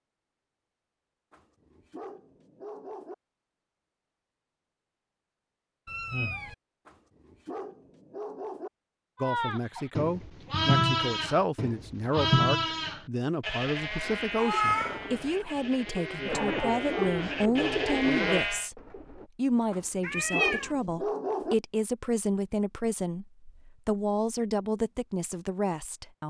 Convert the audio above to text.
Gulf of Mexico, Mexico itself in its narrow part, then a part of the Pacific Ocean. If you had me taken to a private room only to tell me this, you might have saved yourself the trouble. It is a prison within a prison. The walls are double the thickness of the rest.